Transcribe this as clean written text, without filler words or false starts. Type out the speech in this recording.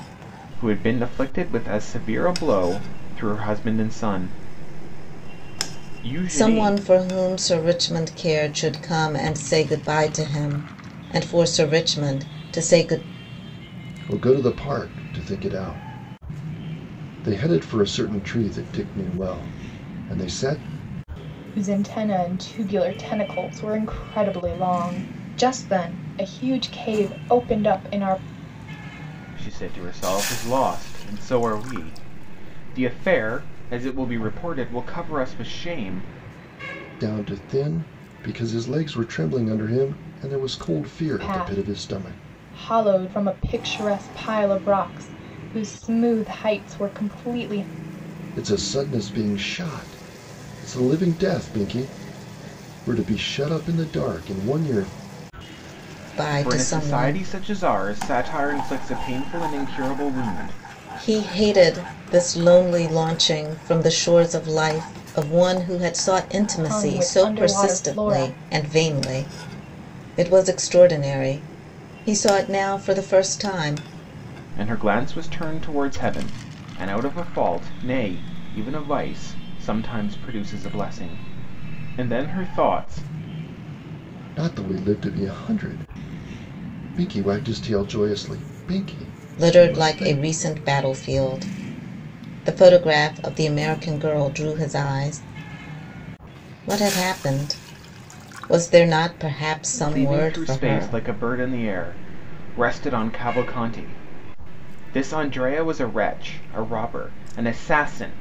who had been afflicted with as severe a blow through her husband and son. Eugenie, someone for whom Sir Richmond cared should come and say goodbye to him, and for Sir Richmond to say good. We'll go to the park to think it out. They headed for a certain tree that Dick knew well, and they said, whose antennae and tubular tentacles were incredibly long. Just then, a huge cave opened up in our... She said to herself, is lost, and so are we. The affair, as it will be reported, will cover us with shame. Down to thin, because his legs were trembling under him, and there was cold fear at the pit of his stomach. Hollowed from a picturesque pile of rocks, whose smooth heights were completely... It's a suddenness being shot. It's a living death, Binky. We're to be shut up in the dark in 1 year. For in a society such as ours, satire inflicts a painful and incurable wound. He hated this lonely launching from the shores of life of one who had sought intimacy so persistently and vainly. It was extraordinary. He saw it now for the first time. And her glance was turned towards heaven, and out of a fault, nay, even a vice, sometimes produces a blessing. And then her thoughts. Not that we live to be 100. Binky wagged his tail joyously. Binky. Littered like a recent battlefield. The photograph of the American girl drew his eyes. What had happened? Was there not perhaps some word for space her? Like a bird in the air, rested on Cavalcanti. This Andrea was a wretch, a robber, an assassin,